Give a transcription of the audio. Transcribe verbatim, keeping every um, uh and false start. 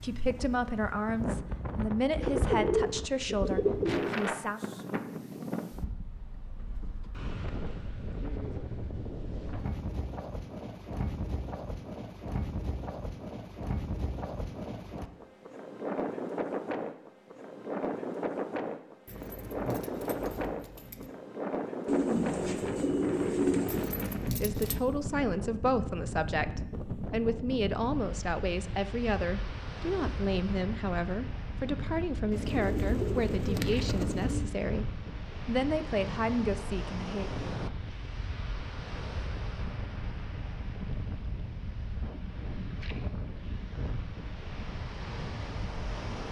She picked him up in her arms, and the minute his head touched her shoulder, he was sound. Is the total silence of both on the subject, and with me it almost outweighs every other. Do not blame him, however, for departing from his character where the deviation is necessary. Then they played hide-and-go-seek in the hay.